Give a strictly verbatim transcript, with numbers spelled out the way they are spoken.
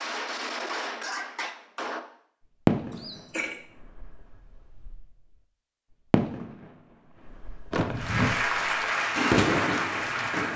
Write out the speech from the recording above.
(no speech)